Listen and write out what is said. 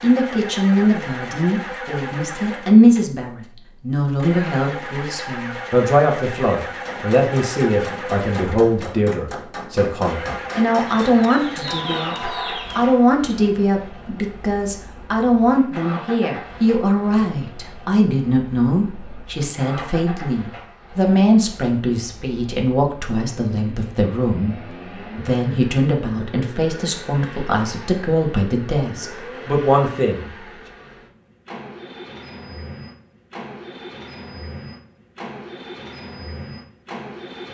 In the kitchen and the garden, old Mr. and Mrs. Barrett no longer held full sway. "Now dry off the floor, and let me see if I can behold Deirdre," said Connacht. "No, I don't want to divvy up. I don't want to divvy up because I don't want them here." "You are right. I did not know," she said faintly. The man sprang to his feet and walked twice the length of the room. Then he turned about and faced the scornful eyes of the girl by the desk. "But one thing.